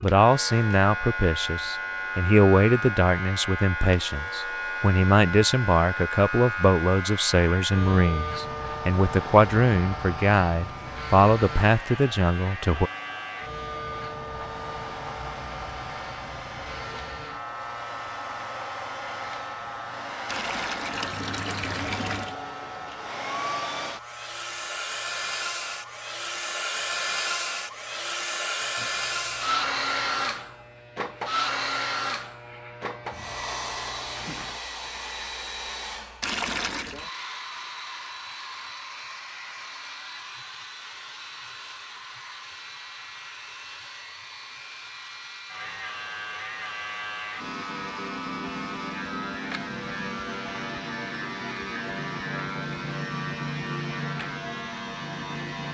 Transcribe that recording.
But all seemed now propitious, and he awaited the darkness with impatience, when he might disembark a couple of boatloads of sailors and marines, and with the quadroon for guide follow the path to the jungle to where